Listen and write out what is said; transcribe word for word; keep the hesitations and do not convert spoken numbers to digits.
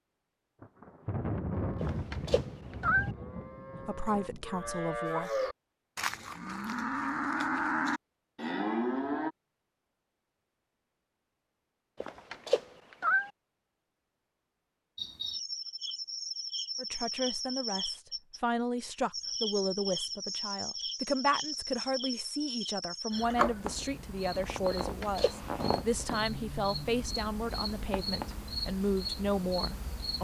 A private council of war. More treacherous than the rest, finally struck the will-o'-the-wisp of a child. The combatants could hardly see each other from one end of the street to the other, short as it was. This time he fell face downward on the pavement and moved no more.